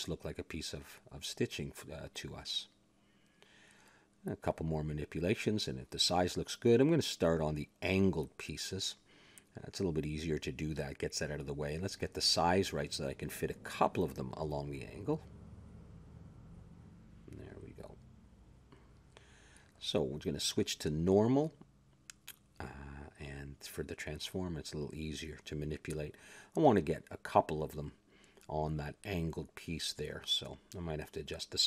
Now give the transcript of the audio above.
look like a piece of stitching to us. A couple more manipulations, and if the size looks good, I'm going to start on the angled pieces. It's a little bit easier to do that, gets that out of the way. And let's get the size right so that I can fit a couple of them along the angle. There we go. So we're going to switch to normal. And for the transform, it's a little easier to manipulate. I want to get a couple of them on that angled piece there, so I might have to adjust the